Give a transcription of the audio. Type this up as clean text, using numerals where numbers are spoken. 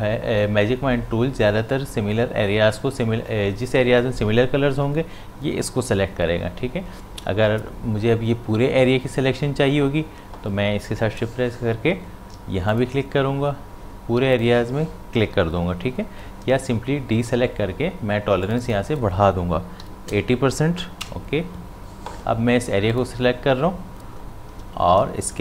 Magic mind tool ज़्यादातर similar areas को जिस एरियाज़ में सिमिलर कलर्स होंगे ये इसको सेलेक्ट करेगा, ठीक है। अगर मुझे अब ये पूरे एरिया की सिलेक्शन चाहिए होगी तो मैं इसके साथ शिफ्ट प्रेस करके यहाँ भी क्लिक करूँगा, पूरे एरियाज़ में क्लिक कर दूँगा, ठीक है। या सिंपली डी सेलेक्ट करके मैं टॉलरेंस यहाँ से बढ़ा दूँगा 80%, ओके। अब मैं इस एरिया को सिलेक्ट कर रहा हूँ और इसके